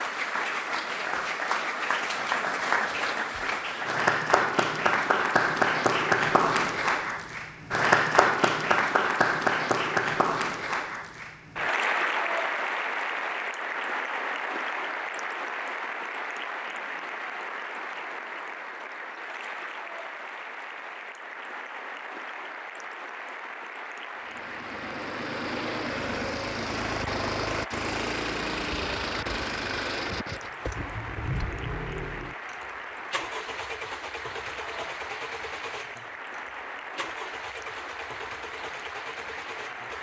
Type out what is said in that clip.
(no speech)